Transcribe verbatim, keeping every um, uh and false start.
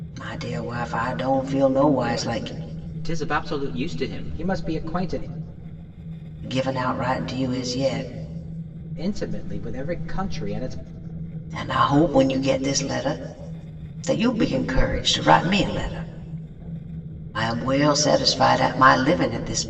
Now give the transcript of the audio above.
My dear wife, I don't feel no wise like... 'Tis of absolute use to him. He must be acquainted... given outright to you as yet. Intimately with every country and its... And I hope when you get this letter, that you'll be encouraged to write me a letter. I am well satisfied at my living at this